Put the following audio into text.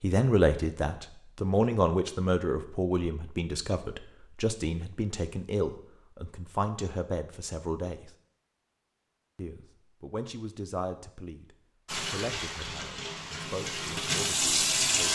He then related that, the morning on which the murder of poor William had been discovered, Justine had been taken ill and confined to her bed for several days. But when she was desired to plead, collected her courage and spoke to